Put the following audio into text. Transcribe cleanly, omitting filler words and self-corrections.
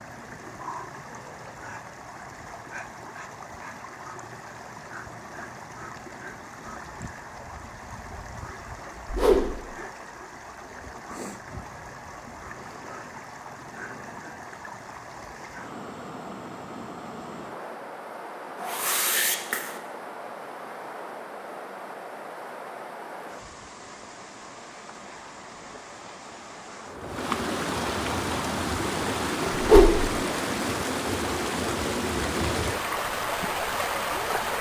(no speech)